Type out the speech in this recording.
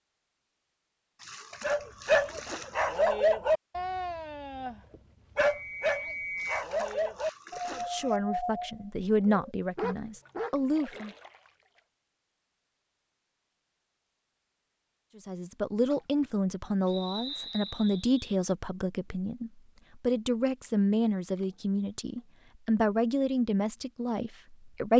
Sure on reflection that he would not be recognized. Aloof from exercises but little influence upon the laws and upon the details of public opinion, but it directs the manners of the community, and by regulating domestic life, it